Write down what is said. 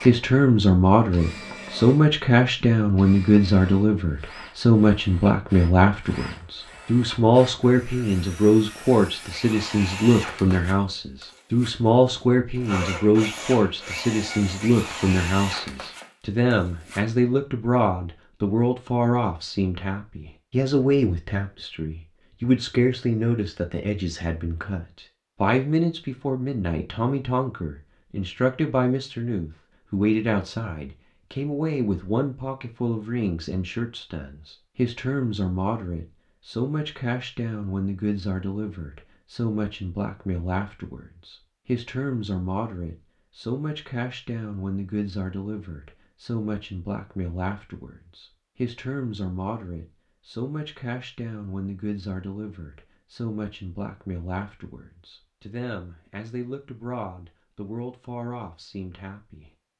His terms are moderate. So much cash down when the goods are delivered, so much in blackmail afterwards. Through small square pinions of rose quartz the citizens look from their houses. Through small square pinions of rose quartz the citizens look from their houses. To them, as they looked abroad, the world far off seemed happy. He has a way with tapestry. You would scarcely notice that the edges had been cut. 5 minutes before midnight, Tommy Tonker, instructed by Mr. Newth, who waited outside, came away with 1 pocketful of rings and shirt studs. His terms are moderate. So much cash down when the goods are delivered, so much in blackmail afterwards. His terms are moderate. So much cash down when the goods are delivered, so much in blackmail afterwards. His terms are moderate. So much cash down when the goods are delivered, so much in blackmail afterwards. To them, as they looked abroad, the world far off seemed happy.